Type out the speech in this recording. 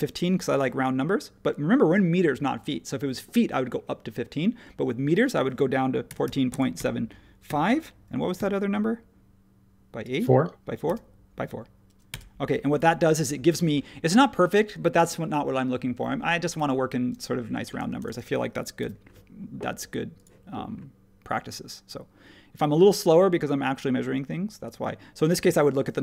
15 because I like round numbers. But remember, we're in meters, not feet. So if it was feet, I would go up to 15. But with meters, I would go down to 14.75. And what was that other number? By 8? 4. By 4? By 4. Okay, and what that does is it gives me, it's not perfect, but that's not what I'm looking for. I just want to work in sort of nice round numbers. I feel like that's good. That's good practices. So if I'm a little slower because I'm actually measuring things, that's why. So in this case, I would look at the